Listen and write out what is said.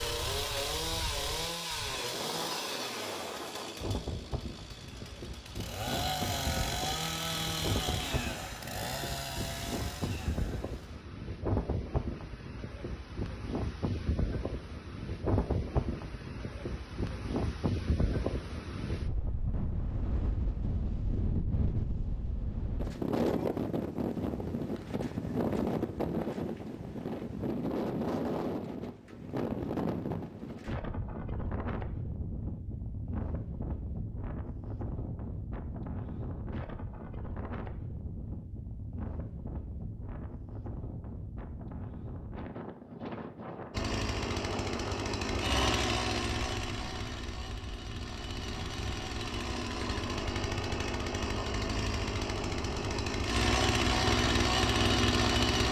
(no speech)